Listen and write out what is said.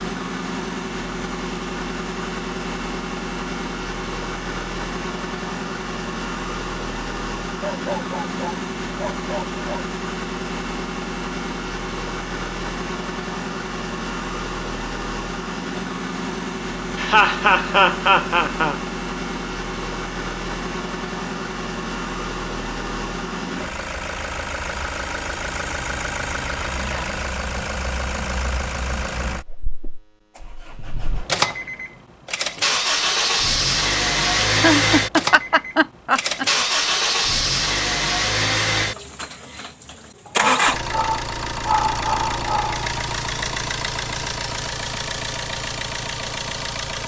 Ha ha ha ha ha ha.